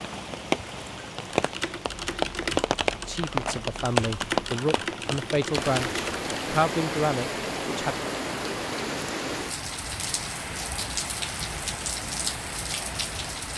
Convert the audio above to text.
Achievements of the family, the rook and the fatal branch, carved in granite, which had